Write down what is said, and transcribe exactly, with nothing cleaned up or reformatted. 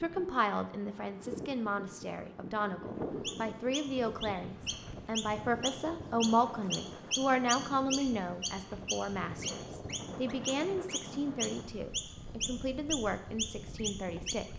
were compiled in the Franciscan monastery of Donegal by three of the O'Clarys and by Ferfisa O'Mulconry, who are now commonly known as the Four Masters. They began in sixteen thirty-two and completed the work in sixteen thirty-six.